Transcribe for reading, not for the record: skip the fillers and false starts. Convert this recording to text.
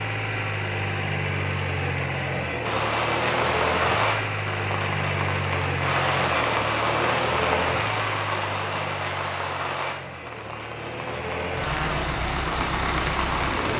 (no speech)